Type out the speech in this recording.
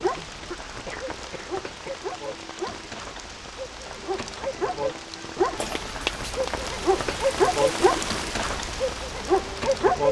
(no speech)